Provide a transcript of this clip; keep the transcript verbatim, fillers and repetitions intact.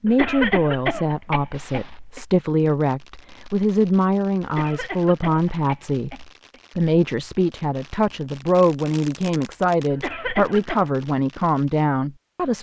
Major Doyle sat opposite, stiffly erect, with his admiring eyes full upon Patsy. The Major's speech had a touch of the brogue when he became excited, but recovered when he calmed down.